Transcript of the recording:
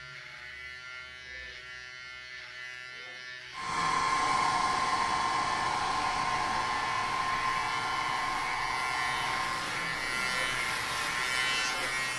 (no speech)